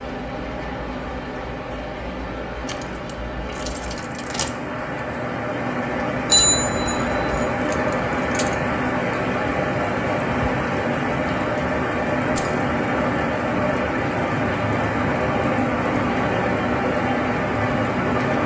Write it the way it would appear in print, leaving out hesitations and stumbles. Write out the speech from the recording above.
(no speech)